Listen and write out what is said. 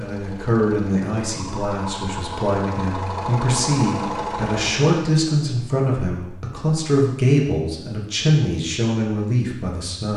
occurred in the icy blast which was blinding him, he perceived, at a short distance in front of him, a cluster of gables and of chimneys shown in relief by the snow.